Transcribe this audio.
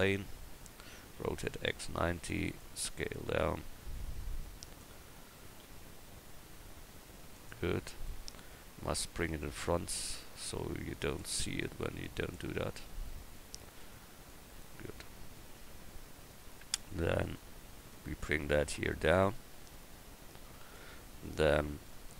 plane, rotate X 90, scale down. Good. Must bring it in front so you don't see it when you don't do that. Good. Then we bring that here down. Then